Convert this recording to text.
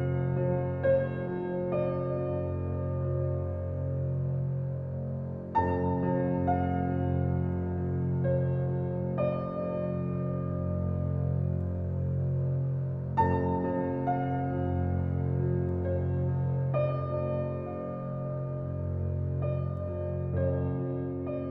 (no speech)